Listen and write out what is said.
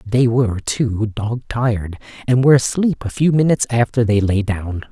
They were too dog-tired and were asleep a few minutes after they lay down.